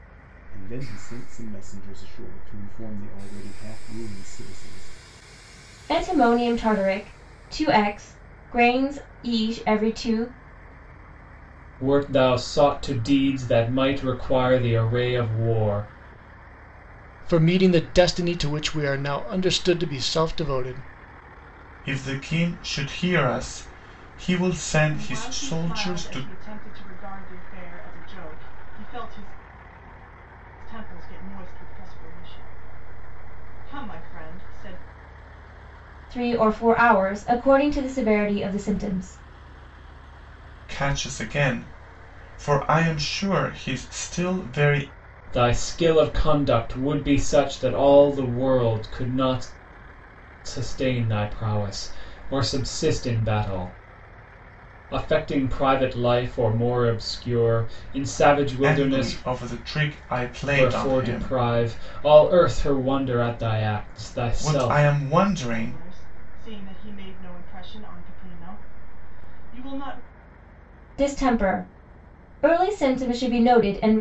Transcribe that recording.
And then he sent some messengers ashore to inform the already half-ruined citizens. Antimonium tartaric, 2x, grains each every 2. Wert thou sought to deeds that might require the array of war. For meeting the destiny to which we are now understood to be self-devoted. If the king should hear us, he will send his soldiers to... Attempted to regard the affair as a joke. He felt his temples get moist with perspiration. Come, my friend, said... 3 or 4 hours, according to the severity of the symptoms. Catch us again, for I am sure he's still very... Thy skill of conduct would be such that all the world could not sustain thy prowess, or subsist in battle. Affecting private life or more obscure, in savage wilderness of the trick I played on him. Deprive all earth her wonder at thy acts, thyself. What I am wondering, seeing that he made no impression on Peppino, you will not... Distemper. Early symptoms should be noted and